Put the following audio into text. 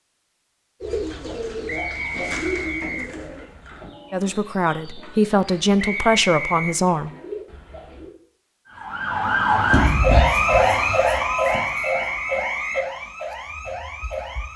The others were crowded. He felt a gentle pressure upon his arm.